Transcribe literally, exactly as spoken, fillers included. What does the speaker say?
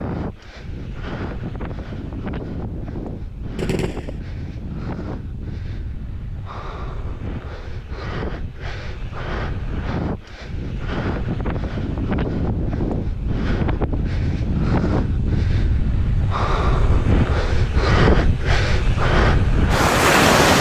(no speech)